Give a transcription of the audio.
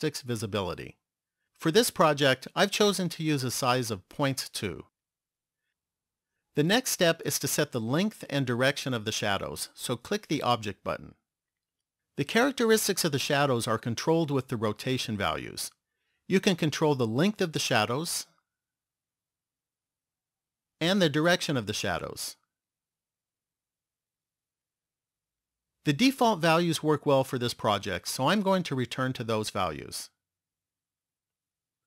6 visibility. For this project, I've chosen to use a size of 0.2. The next step is to set the length and direction of the shadows, so click the Object button. The characteristics of the shadows are controlled with the rotation values. You can control the length of the shadows and the direction of the shadows. The default values work well for this project, so I'm going to return to those values.